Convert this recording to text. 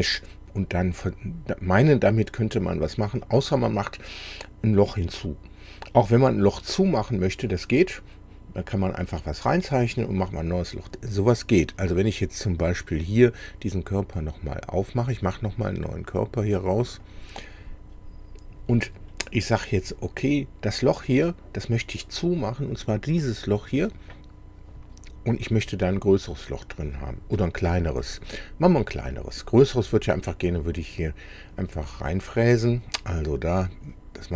und dann meinen, damit könnte man was machen, außer man macht ein Loch hinzu. Auch wenn man ein Loch zumachen möchte, das geht. Da kann man einfach was reinzeichnen und macht mal ein neues Loch. Sowas geht. Also wenn ich jetzt zum Beispiel hier diesen Körper nochmal aufmache, ich mache nochmal einen neuen Körper hier raus und ich sage jetzt, okay, das Loch hier, das möchte ich zumachen, und zwar dieses Loch hier. Und ich möchte da ein größeres Loch drin haben. Oder ein kleineres. Machen wir ein kleineres. Größeres wird ja einfach gehen, dann würde ich hier einfach reinfräsen. Also da